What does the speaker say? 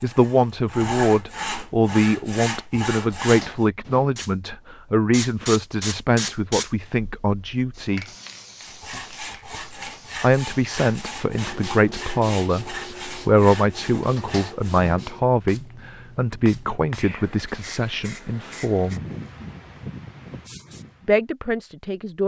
Is the want of reward, or the want even of a grateful acknowledgement, a reason for us to dispense with what we think our duty? I am to be sent for into the great parlour, where are my 2 uncles and my Aunt Hervey, and to be acquainted with this concession in form. Beg the prince to take his daughter